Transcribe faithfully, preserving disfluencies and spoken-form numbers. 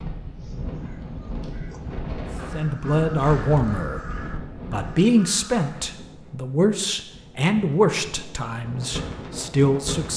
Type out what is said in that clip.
And blood are warmer, but being spent, the worse and worst times still succeed.